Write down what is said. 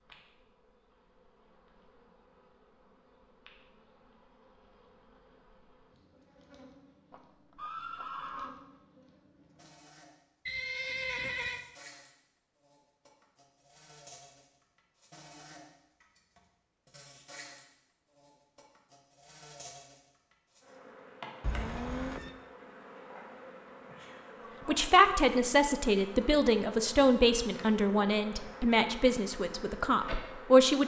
Which fact had necessitated the building of a stone basement under one end to match Businesswoods with a cop, or she would